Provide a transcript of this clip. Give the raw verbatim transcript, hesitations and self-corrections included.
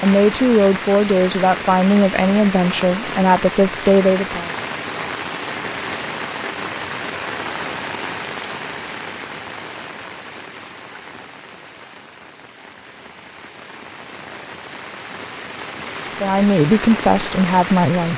And they two rode four days without finding of any adventure, and at the fifth day they departed. That I may be confessed and have my life.